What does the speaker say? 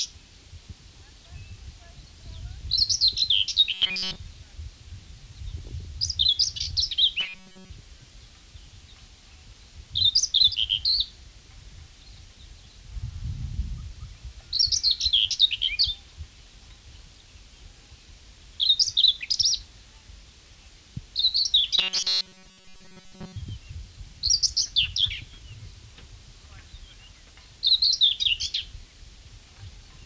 (no speech)